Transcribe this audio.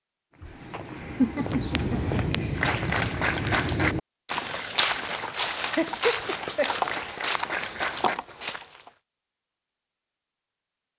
(no speech)